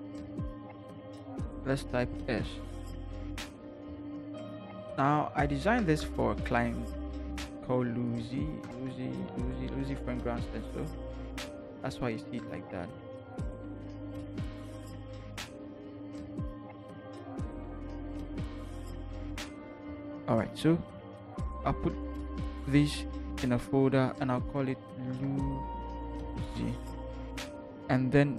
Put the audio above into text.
Let's type S. Now I designed this for a client called Lucy from Grand Stencil. That's why you see it like that. Alright, so I'll put this in a folder and I'll call it Lucy. And then